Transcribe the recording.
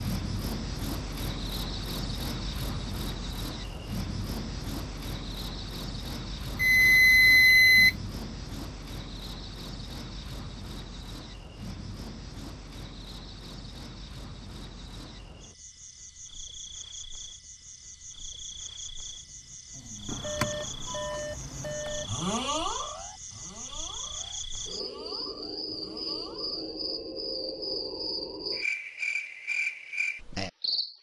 (no speech)